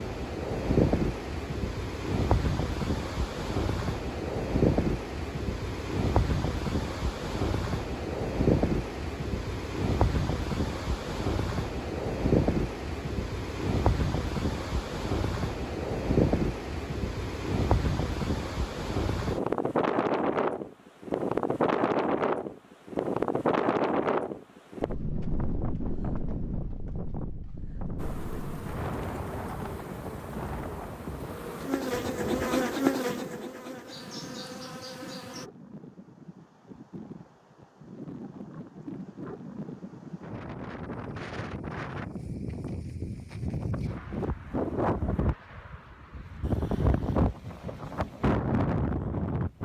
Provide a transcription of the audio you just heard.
(no speech)